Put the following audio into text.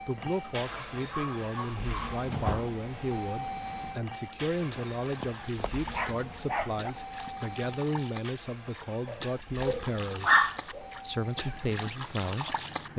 To Blue Fox, sleeping warm in his dry burrow when he would, and secure in the knowledge of his deep stored supplies, the gathering menace of the cold brought no terrors. Servants with favors and flowers,